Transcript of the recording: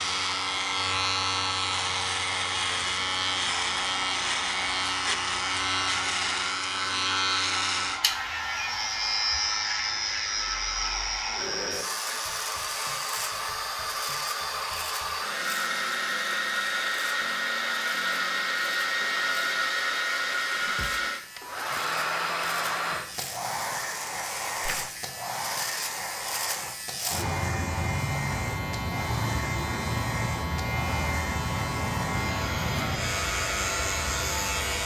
(no speech)